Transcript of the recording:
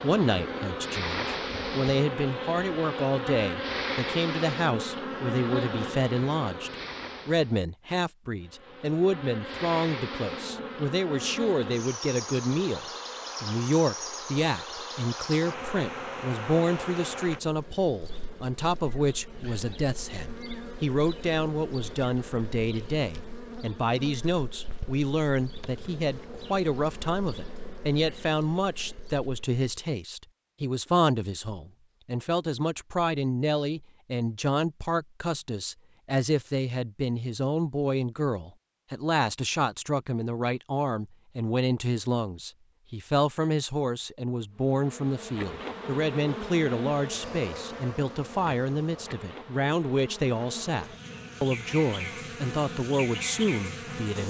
"One night," writes George, "when they had been hard at work all day, they came to the house where they were to be fed and lodged. Red men, half breeds, and wood men thronged the place, where they were sure they would get a good meal. In New York the act, in clear print, was borne through the streets on a pole, on top of which was a death's head." He wrote down what was done from day to day, and by these notes we learn that he had quite a rough time of it, and yet found much that was to his taste. He was fond of his home, and felt as much pride in Nel lie and John Parke Cus tis as if they had been his own boy and girl. At last a shot struck him in the right arm and went in to his lungs. He fell from his horse and was borne from the field. The red men cleared a large space and built a fire in the midst of it, round which they all sat, full of joy, and thought the war would soon be at an end.